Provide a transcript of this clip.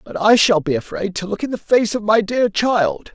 but I shall be afraid to look in the face of my dear child.